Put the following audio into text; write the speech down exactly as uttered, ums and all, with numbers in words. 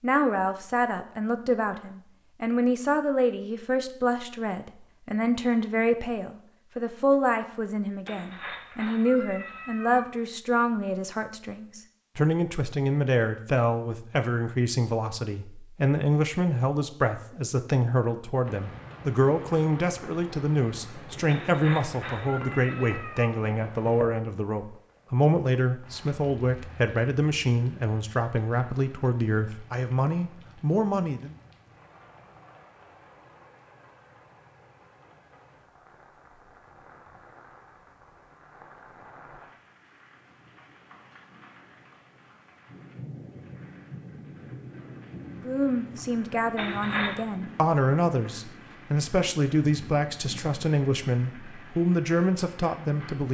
Now Ralph sat up and looked about him, and when he saw the Lady he first blushed red, and then turned very pale, for the full life was in him again, and he knew her, and love drew strongly at his heart strings. Turning and twisting in mid air it fell with ever increasing velocity, and the Englishman held his breath as the thing hurtled toward them. The girl, clinging desperately to the noose, strained every muscle to hold the great weight dangling at the lower end of the rope. A moment later Smith Oldwick had righted the machine and was dropping rapidly toward the earth. "I have money, more money than..." Gloom seemed gathering on him again. "Honor in others, and especially do these blacks distrust an Englishman, whom the Germans have taught them to believe